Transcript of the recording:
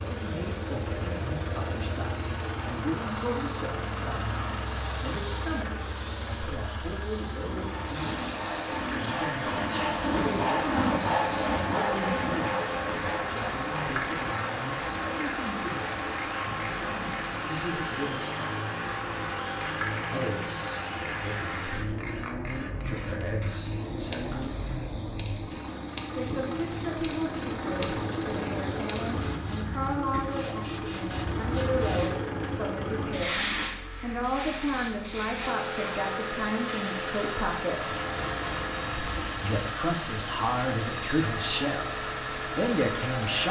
Okay, open on its other side, and we are going circle round in the stomach for a whole load of meat. Then catch everything slowly in, juggling with your tongue everything good comes into the good spot. Oh, it's delicious. Just the eggs, etc. There's some tips that we will secret for the Bear family and Carl will explain under the road for Mrs. Bear. And all the time the Sly Fox had got the pennies in his coat pocket. The crust was hard as a turtle's shell. Then there came